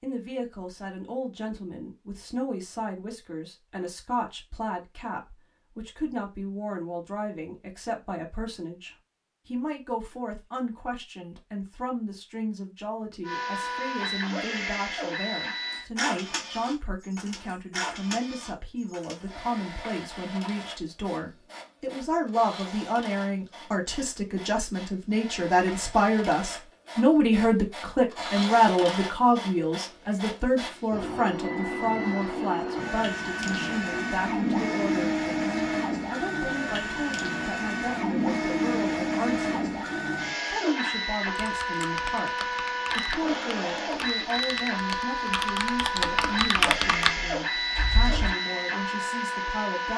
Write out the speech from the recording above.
In the vehicle sat an old gentleman with snowy side whiskers and a Scotch plaid cap, which could not be worn while driving except by a personage. He might go forth unquestioned and thrum the strings of jollity as free as any gay bachelor there. Tonight, John Perkins encountered a tremendous upheaval of the commonplace when he reached his door. It was our love of the unerring, artistic adjustment of nature that inspired us. Nobody heard the click and rattle of the cogwheels as the third-floor front of the Frogmore Flats buzzed its machinery back into order. I don't believe I told you that my nephew was the Earl of Ardsley. Maybe you should bob against him in the park. The poor girl, here all alone with nothing to amuse her, and you watching her pass anymore when she sees the pile of